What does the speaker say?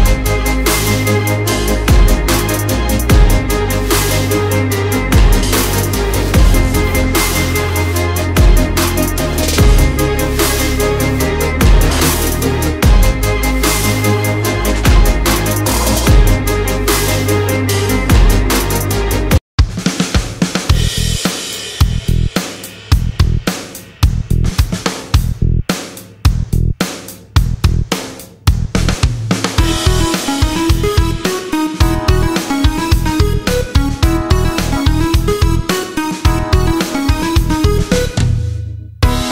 (no speech)